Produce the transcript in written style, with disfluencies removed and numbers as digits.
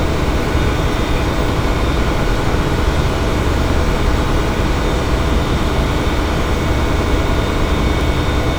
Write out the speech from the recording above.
(no speech)